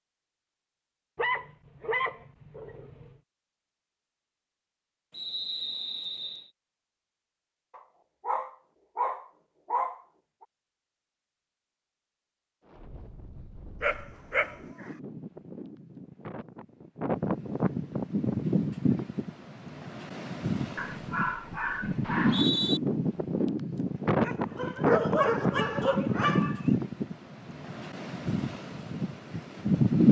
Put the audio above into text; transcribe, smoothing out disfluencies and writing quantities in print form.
(no speech)